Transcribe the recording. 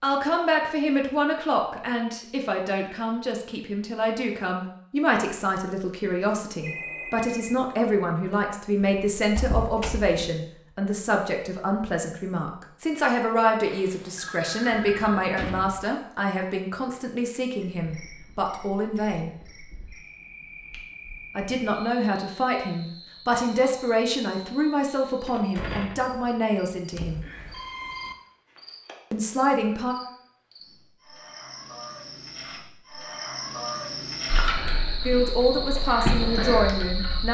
I'll come back for him at 1 o'clock, and if I don't come, just keep him till I do come." You might excite a little curiosity, but it is not everyone who likes to be made the centre of observation and the subject of unpleasant remark. Since I have arrived at years of discretion and become my own master, I have been constantly seeking him, but all in vain. I did not know how to fight him, but in desperation I threw myself upon him and dug my nails into him. In sliding past all that was passing in the drawing room.